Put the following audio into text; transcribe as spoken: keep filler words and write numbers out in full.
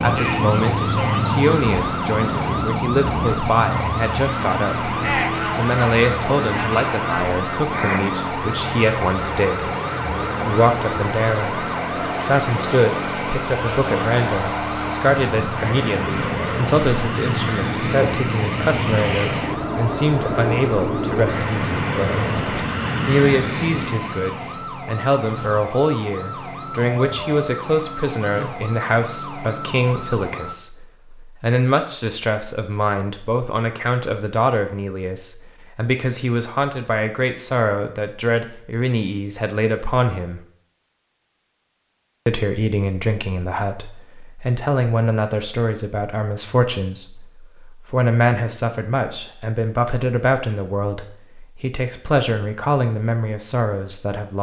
At this moment Chionius joined him, for he lived close by and had just got up. So Menelaus told him to light the fire and cook some meat, which he at once did. He walked up and down, sat and stood, picked up a book at random, discarded it immediately, consulted his instruments without taking his customary notes, and seemed unable to rest easy for an instant. Neleus seized his goods and held them for a whole year, during which he was a close prisoner in the house of King Phylacus, and in much distress of mind, both on account of the daughter of Neleus, and because he was haunted by a great sorrow that dread Erinees had laid upon him. They stood here eating and drinking in the hut, and telling one another stories about our misfortunes. For when a man has suffered much, and been buffeted about in the world, he takes pleasure in recalling the memory of sorrows that have long